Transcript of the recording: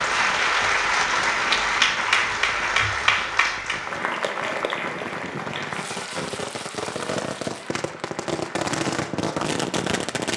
(no speech)